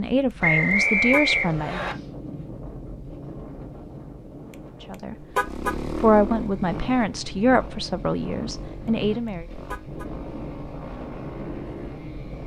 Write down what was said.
Ada frame was the dearest friend I had. Each other. For I went with my parents to Europe for several years, and Ada married me.